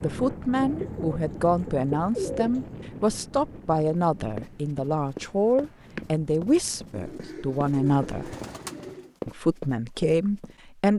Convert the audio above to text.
The footman, who had gone to announce them, was stopped by another in the large hall, and they whispered to one another. The footman came and